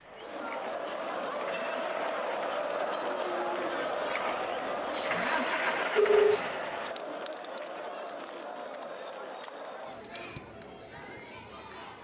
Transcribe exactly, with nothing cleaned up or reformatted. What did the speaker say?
(no speech)